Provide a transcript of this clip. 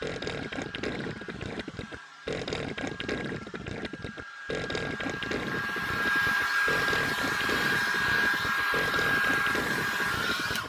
(no speech)